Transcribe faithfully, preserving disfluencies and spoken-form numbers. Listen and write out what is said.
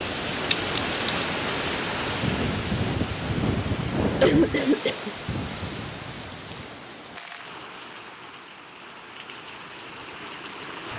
(no speech)